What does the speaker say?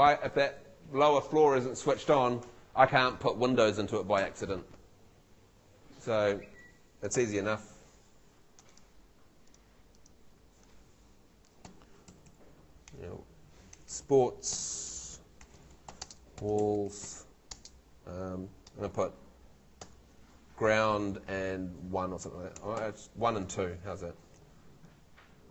If that lower floor isn't switched on, I can't put windows into it by accident. So it's easy enough. You know, sports, walls, I'm going to put ground and 1 or something like that. Oh, it's 1 and 2, how's that?